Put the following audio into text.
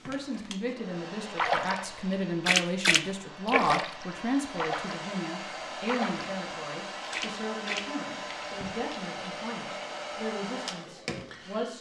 Persons convicted in the district for acts committed in violation of district law were transported to Virginia, alien territory, to serve their term. There was definite compliance. Their resistance was